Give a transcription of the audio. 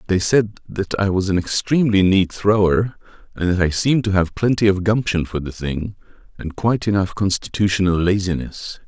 They said that I was an extremely neat thrower, and that I seemed to have plenty of gumption for the thing, and quite enough constitutional laziness.